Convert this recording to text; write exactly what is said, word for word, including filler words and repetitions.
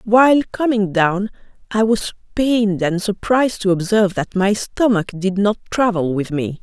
While coming down, I was pained and surprised to observe that my stomach did not travel with me.